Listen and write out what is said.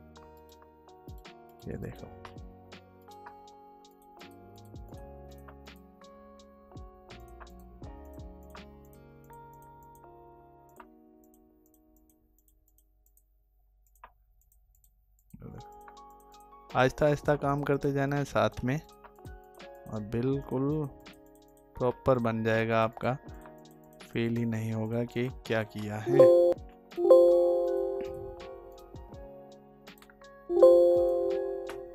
ये देखो, आहिस्ता आहिस्ता काम करते जाना है साथ में, और बिल्कुल प्रॉपर बन जाएगा आपका। फील ही नहीं होगा कि क्या किया है।